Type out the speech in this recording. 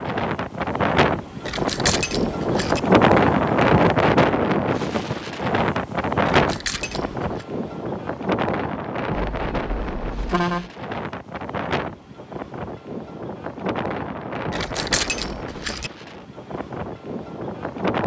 (no speech)